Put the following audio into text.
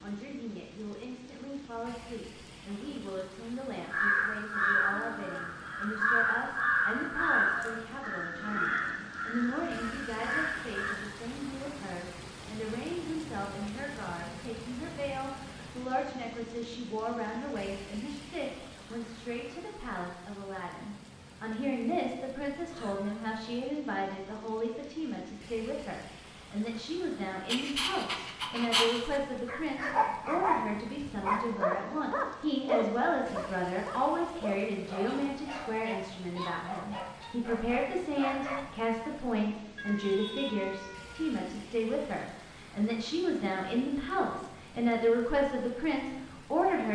On drinking it, he will instantly fall asleep, and we will obtain the lamp and sway to do all our bidding, and restore us and the palace to the capital of China. In the morning, he dyes his face with the same hue of hers, and arraying himself in her garb, taking her veil, the large necklaces she wore round her waist, and her stick, went straight to the palace of Aladdin. On hearing this, the princess told him how she had invited the holy Fatima to stay with her, and that she was now in his house, and at the request of the prince, ordered her to be summoned to her at once. He, as well as his brother, always carried a geomantic square instrument about him. He prepared the sand, cast the points, and drew the figures, Fatima to stay with her, and that she was now in the palace, and at the request of the prince, ordered her